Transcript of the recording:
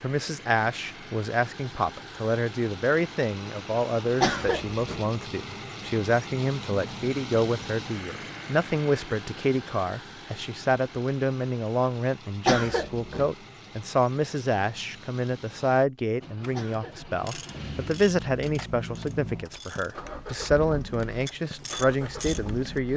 For Mrs. Ashe was asking Papa to let her do the very thing of all others that she most longed to do. She was asking him to let Katy go with her to Europe. Nothing whispered to Katy Carr, as she sat at the window mending a long rent in Johnny's school coat, and saw Mrs. Ashe come in at the side gate and ring the office bell, that the visit had any special significance for her. To settle into an anxious, grudging state and lose her youth?